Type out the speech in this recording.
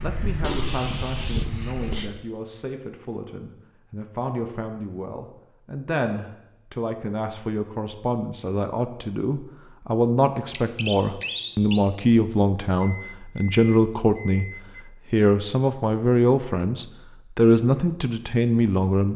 Let me have the satisfaction of knowing that you are safe at Fullerton and have found your family well, and then, till I can ask for your correspondence as I ought to do, I will not expect more. In the Marquis of Longtown and General Courtney, here some of my very old friends, there is nothing to detain me longer